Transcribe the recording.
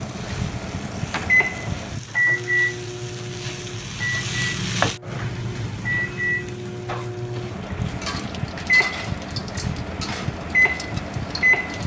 (no speech)